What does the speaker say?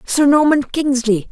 Sir Norman Kingsley.